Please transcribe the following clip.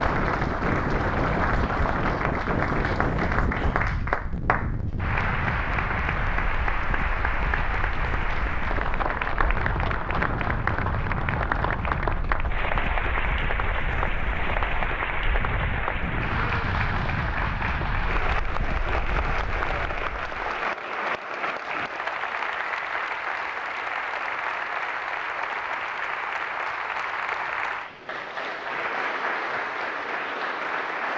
(no speech)